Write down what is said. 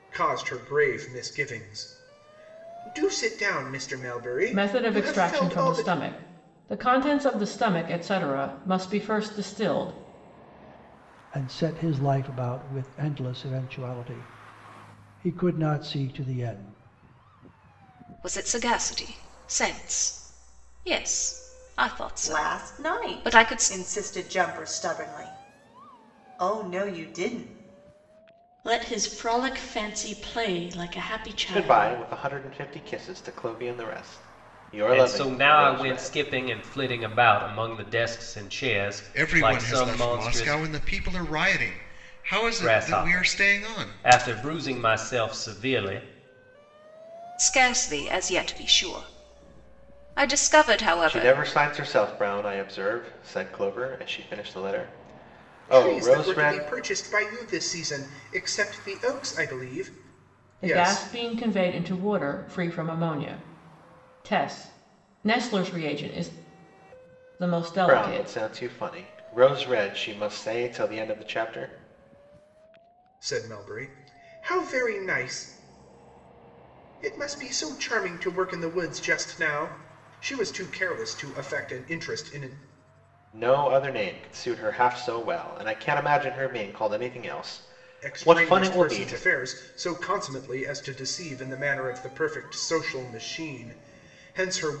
caused her grave misgivings. Do sit down, Mr. Melbury. Method of extraction from the stomach. The contents of the stomach, etc., must be first distilled, and set his life about with endless eventuality. He could not see to the end. Was it sagacity? Sense? Yes, I thought so. Last night, but I could insisted Jumper stubbornly. Oh, no, you didn't. Let his frolic fancy play like a happy child. Goodbye, with 150 kisses to Clovey and the rest. And so now I went skipping and flitting about among the desks and chairs. Everyone like has left Moscow and the people are rioting. How is it that we are staying on? After bruising myself severely. Scarcely as yet to be sure. I discovered, however... She never signs herself, Brown, I observe, said Clover as she finished the letter. Trees that were to be purchased by you this season, except the oaks, I believe. The gas being conveyed into water free from ammonia. Tess. Nestler's reagent is the most delicate. Brown, that sounds too funny. Rose red, she must say, till the end of the chapter, said Melbury. How very nice. It must be so charming to work in the woods just now. She was too careless to affect an interest in it. No other name could suit her half so well, and I can't imagine her being called anything else. What fun it will be to affairs so consummately as to deceive in the manner of the perfect social machine. Hence her